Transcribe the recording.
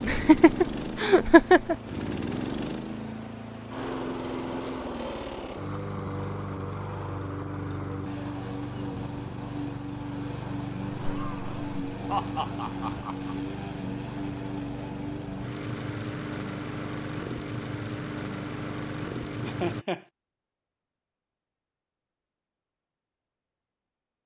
(no speech)